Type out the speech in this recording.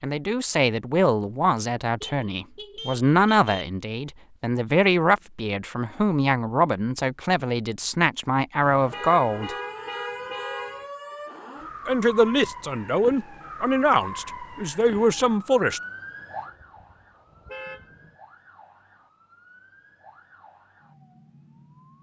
and they do say that Will was at our tourney. Was none other, indeed, than the very Roughbeard from whom young Robin so cleverly did snatch my arrow of gold." "Enter the lists, unknown, unannounced, as though you were some forest."